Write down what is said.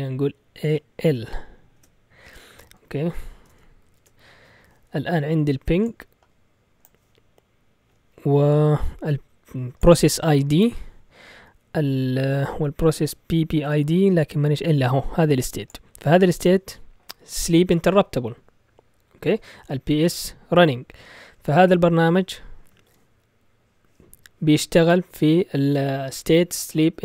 نقول AL. اوكي الآن عندي البينج والبروسيس ID والبروسيس PPID، لكن مانيش إلا هو هذا الستيت. فهذا الستيت sleep interruptible. اوكي PS running. فهذا البرنامج بيشتغل في الستيت sleep